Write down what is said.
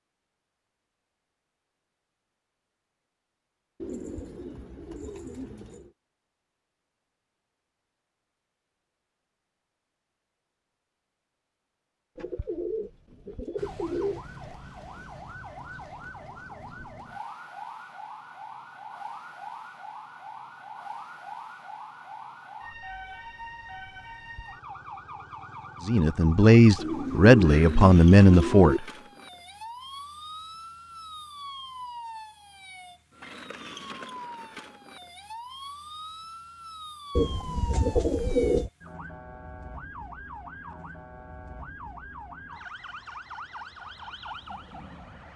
Zenith and blazed redly upon the men in the fort.